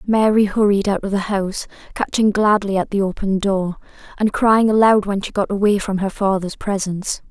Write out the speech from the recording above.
Mary hurried out of the house, catching gladly at the open door, and crying aloud when she got away from her father's presence.